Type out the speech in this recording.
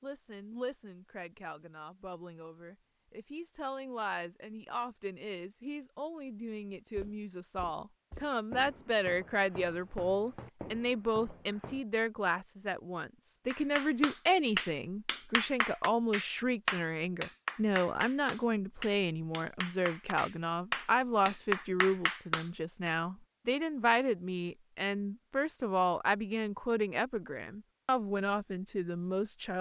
Listen, cried Calganau, bubbling over. If he's telling lies, and he often is, he's only doing it to amuse us all. Come, that's better, cried the other Pole, and they both emptied their glasses at once. They can never do anything! Grushenka almost shrieked in her anger. No, I'm not going to play any more, observed Calganau. I've lost 50 rubles to them just now. They'd invited me, and first of all I began quoting epigram. Went off into the most childish